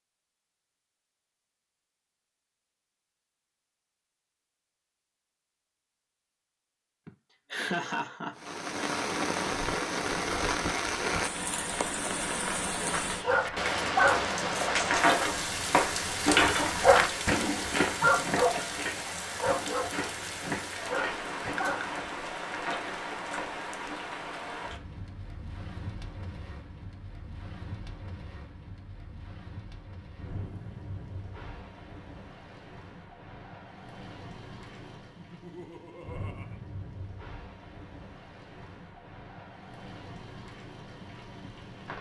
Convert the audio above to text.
(no speech)